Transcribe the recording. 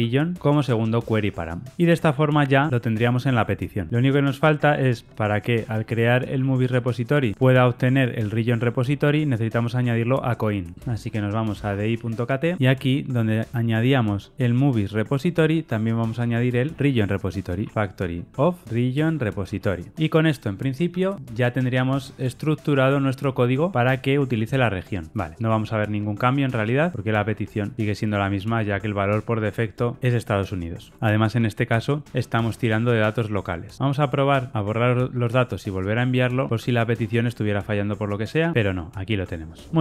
como segundo query param. Y de esta forma ya lo tendríamos en la petición. Lo único que nos falta es para que al crear el movie repository pueda obtener el region repository, necesitamos añadirlo a coin. Así que nos vamos a di.kt y aquí donde añadíamos el movies repository también vamos a añadir el region repository, factory of region repository. Y con esto en principio ya tendríamos estructurado nuestro código para que utilice la región. Vale, no vamos a ver ningún cambio en realidad porque la petición sigue siendo la misma ya que el valor por defecto es Estados Unidos. Además en este caso estamos tirando de datos locales. Vamos a probar a borrar los datos y volver a enviarlo por si la petición estuviera fallando por lo que sea, pero no, aquí lo tenemos.